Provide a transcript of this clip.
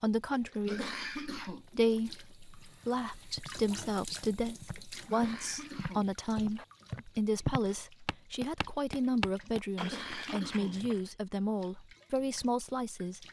On the contrary, they laughed themselves to death. Once on a time, in this palace, she had quite a number of bedrooms and made use of them all. Very small slices